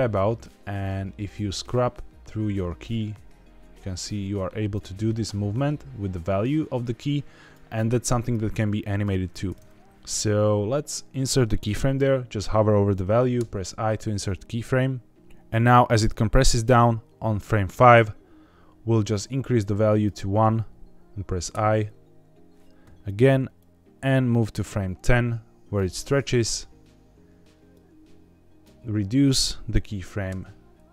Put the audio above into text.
about, and if you scrub through your key, you can see you are able to do this movement with the value of the key, and that's something that can be animated too. So let's insert the keyframe there. Just hover over the value, press I to insert keyframe, and now as it compresses down on frame 5, we'll just increase the value to 1 and press I again and move to frame 10 where it stretches, reduce the keyframe